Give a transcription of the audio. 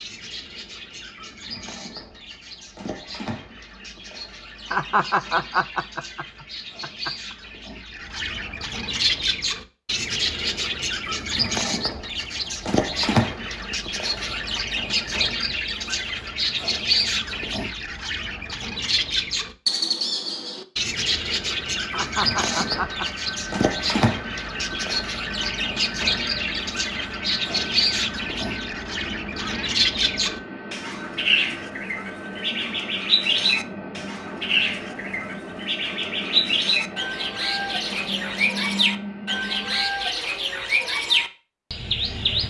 (no speech)